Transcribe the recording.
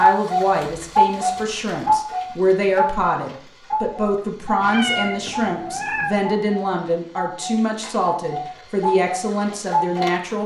Isle of Wight is famous for shrimps, where they are potted, but both the prawns and the shrimps vended in London are too much salted for the excellence of their natural